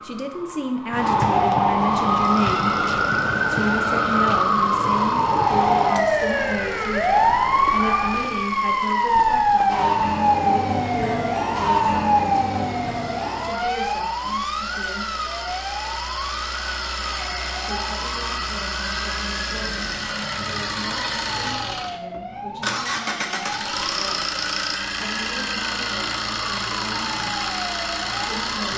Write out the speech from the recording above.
She didn't seem agitated when I mentioned your name. She must have known in the same cool, constant way as you did, and if the meeting had no good effect on her, it would be clearly worth something to you. To do yourself here. She cut me off short and said more slowly, for there was more of an impulse in her which had challenged me to suppress. "Have you really thought of it? Do you think—" I couldn't know